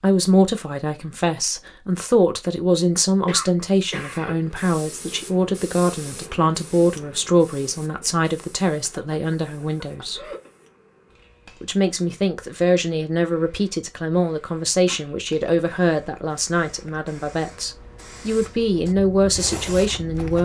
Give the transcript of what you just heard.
I was mortified, I confess, and thought that it was in some ostentation of her own powers that she ordered the gardener to plant a border of strawberries on that side of the terrace that lay under her windows. Which makes me think that Virginie had never repeated to Clement the conversation which she had overheard that last night at Madame Babette's. You would be in no worse a situation than you were